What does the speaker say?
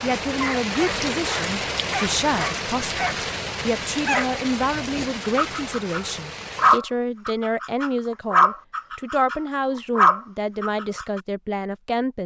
He had given her a good position, to share if possible. He had treated her invariably with great consideration. Theatre, dinner, and music hall, to Torpenhow's room, that they might discuss their plan of campaign.